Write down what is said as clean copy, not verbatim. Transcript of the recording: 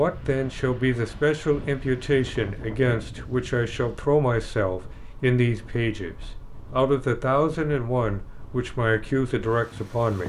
What then shall be the special imputation against which I shall throw myself in these pages, out of the 1,001 which my accuser directs upon me?